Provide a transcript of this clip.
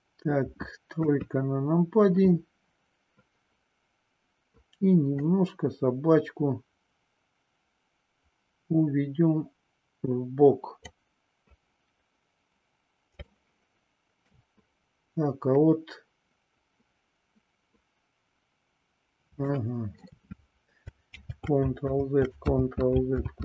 Так, тройка на нампаде. И немножко собачку уведем в бок. Так, а вот... Ага. Ctrl-Z, Ctrl-Z.